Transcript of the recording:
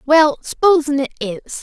Well, supposing it is.